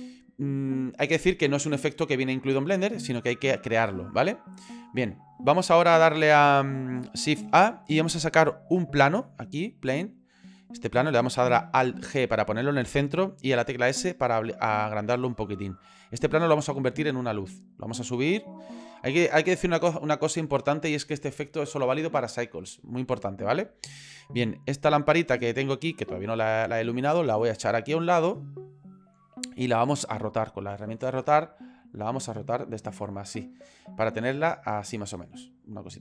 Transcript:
Hay que decir que no es un efecto que viene incluido en Blender, sino que hay que crearlo, ¿vale? Bien, vamos ahora a darle a Shift A y vamos a sacar un plano, aquí, plane. Este plano le vamos a dar a Alt G para ponerlo en el centro y a la tecla S para agrandarlo un poquitín. Este plano lo vamos a convertir en una luz. Lo vamos a subir. Hay que decir una cosa importante, y es que este efecto es solo válido para cycles. Muy importante, ¿vale? Bien, esta lamparita que tengo aquí, que todavía no la he iluminado, la voy a echar aquí a un lado y la vamos a rotar. Con la herramienta de rotar, la vamos a rotar de esta forma, así, para tenerla así más o menos. Una cosita